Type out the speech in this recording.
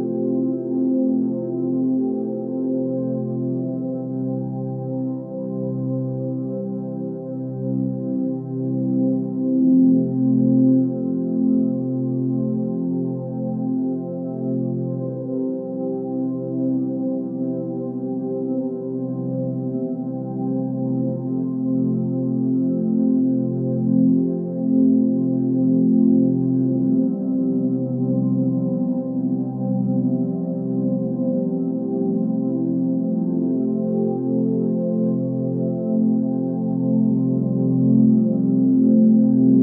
(no speech)